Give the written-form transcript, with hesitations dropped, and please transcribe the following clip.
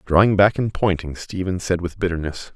Drawing back and pointing, Stephen said with bitterness,